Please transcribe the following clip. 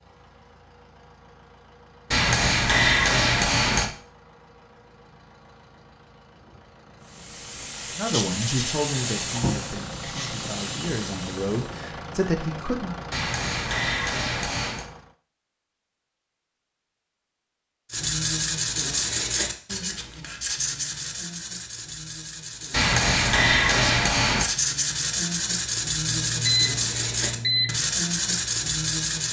Another one who told me that he had been 25 years on the road said that he couldn't